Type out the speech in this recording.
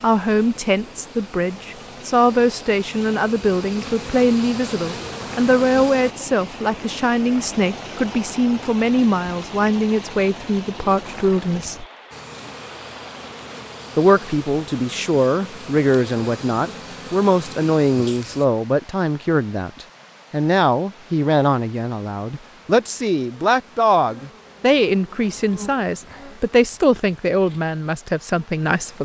Our home tents, the bridge, Tsavo station and other buildings were plainly visible, and the railway itself, like a shining snake, could be seen for many miles winding its way through the parched wilderness. The work-people, to be sure, riggers and what-not, were most annoyingly slow, but time cured that. And now, he ran on again aloud, "Let's see, Black Dog." They increase in size, but they still think the old man must have something nice for